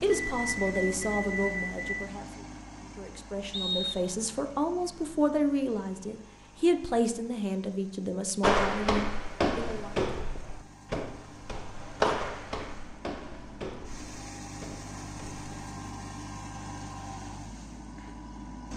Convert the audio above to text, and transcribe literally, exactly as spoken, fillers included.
It is possible that he saw the love marriage or perhaps the expression on their faces, for almost before they realized it, he had placed in the hand of each of them a small volume.